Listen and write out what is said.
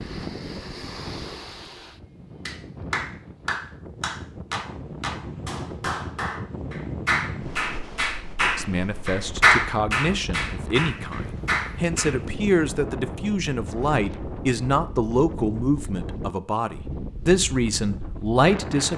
Manifests to cognition of any kind. Hence it appears that the diffusion of light is not the local movement of a body. This reason, light disappears